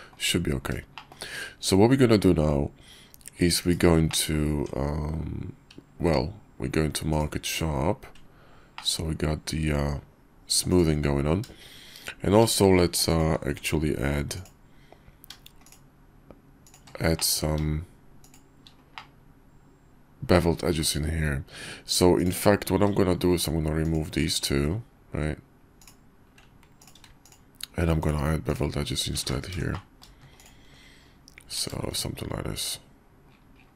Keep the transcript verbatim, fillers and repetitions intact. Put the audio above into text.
Should be okay. So what we're going to do now is we're going to, um, well, we're going to mark it sharp. So we got the uh, smoothing going on. And also let's uh, actually add, add some beveled edges in here. So in fact, what I'm going to do is I'm going to remove these two, right? And I'm going to add beveled edges instead here. So something like this.